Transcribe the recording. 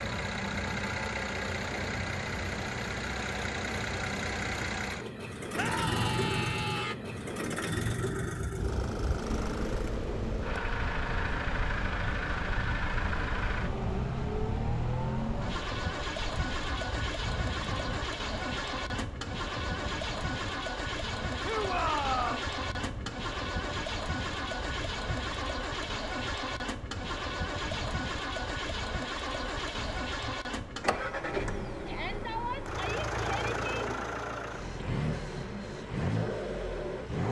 (no speech)